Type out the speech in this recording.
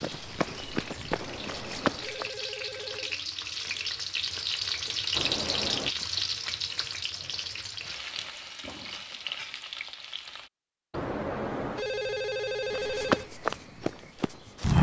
(no speech)